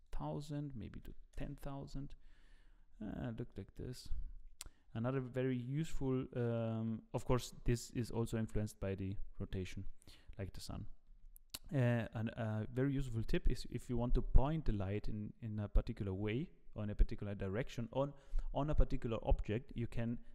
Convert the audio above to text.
1,000, maybe to 10,000. Look like this. Another very useful, of course, this is also influenced by the rotation, like the sun. And a very useful tip is if you want to point the light in a particular way or in a particular direction on a particular object, you can